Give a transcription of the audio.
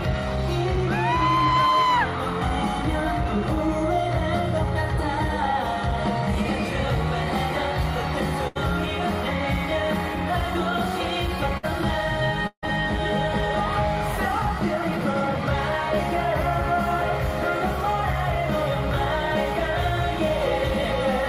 (no speech)